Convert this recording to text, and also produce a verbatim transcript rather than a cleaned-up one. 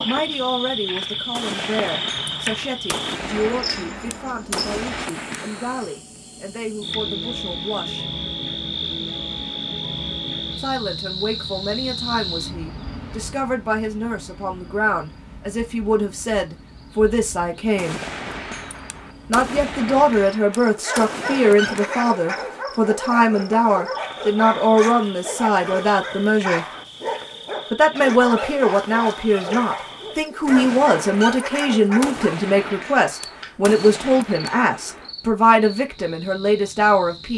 Mighty already was the column there, Sacchetti, Giolotti, Vifanti, Marucci, and Galli, and they who for the bushel blush. Silent and wakeful many a time was he, discovered by his nurse upon the ground, as if he would have said, "For this I came." Not yet the daughter at her birth struck fear into the father, for the time and dower did not o'errun this side or that the measure. But that may well appear what now appears not. Think who he was, and what occasion moved him to make request, when it was told him, ask, provide a victim in her latest hour of peace.